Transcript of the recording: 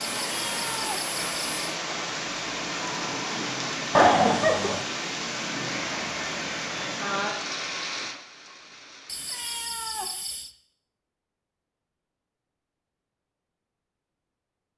(no speech)